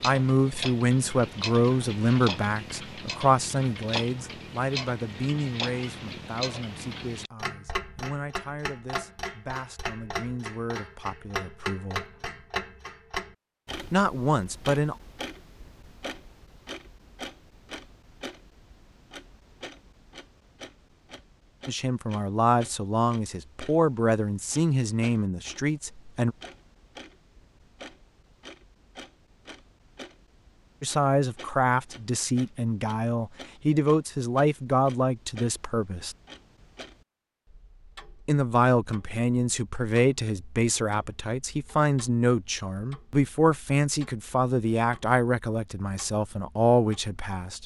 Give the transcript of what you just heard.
I move through windswept groves of limber backs, across sunny glades, lighted by the beaming rays from 1,000 obsequious eyes, and when I tired of this, basked on the green's word of popular approval. Not once, but in him from our lives so long as his poor brethren sing his name in the streets and exercise of craft, deceit, and guile, he devotes his life godlike to this purpose. In the vile companions who purvey to his baser appetites, he finds no charm. Before fancy could father the act, I recollected myself and all which had passed.